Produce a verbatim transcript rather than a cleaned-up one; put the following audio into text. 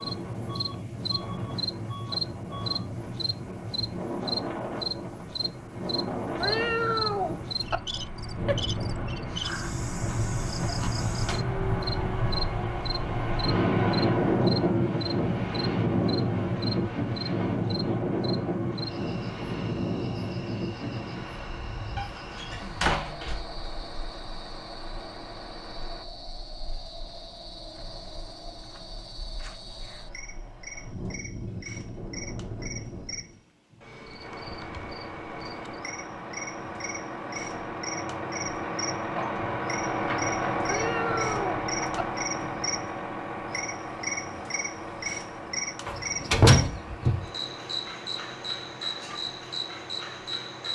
(no speech)